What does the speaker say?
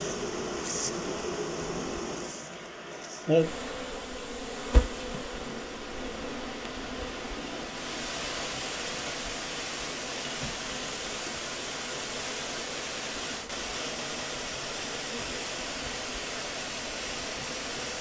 Evet.